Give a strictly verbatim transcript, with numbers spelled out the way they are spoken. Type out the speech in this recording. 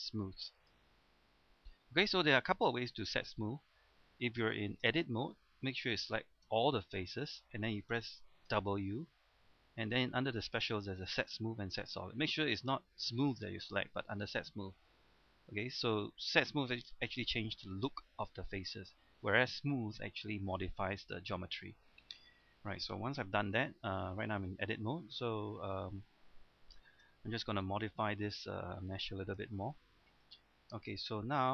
smooth. Okay, so there are a couple of ways to set smooth. If you're in edit mode, make sure you select all the faces and then you press W, and then under the specials there's a set smooth and set solid. Make sure it's not smooth that you select, but under set smooth. Okay, so set smooth actually changes the look of the faces, whereas smooth actually modifies the geometry. Right, so once I've done that, uh, right now I'm in edit mode, so um, I'm just going to modify this uh, mesh a little bit more. Okay, so now